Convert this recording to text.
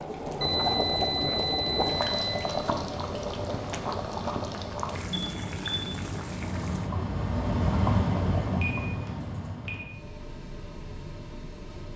(no speech)